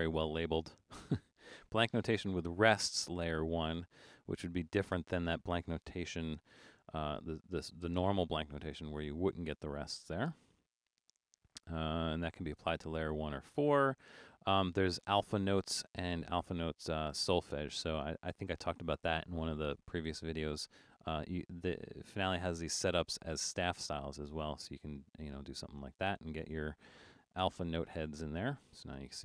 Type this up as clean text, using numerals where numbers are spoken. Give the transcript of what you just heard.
very well labeled. Blank notation with rests layer 1, which would be different than that blank notation, the normal blank notation where you wouldn't get the rests there. And that can be applied to layer 1 or 4. There's alpha notes and alpha notes solfege. So I think I talked about that in one of the previous videos. The Finale has these setups as staff styles as well, so you can do something like that and get your alpha note heads in there. So now you can see